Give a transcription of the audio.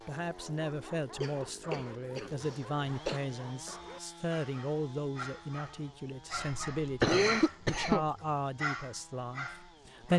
perhaps never felt more strongly as a divine presence, stirring all those inarticulate sensibilities which are our deepest life.